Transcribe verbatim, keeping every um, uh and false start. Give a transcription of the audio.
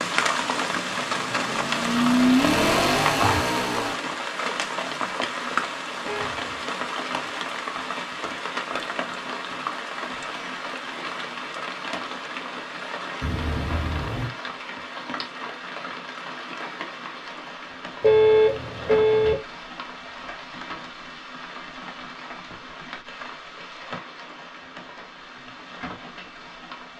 (no speech)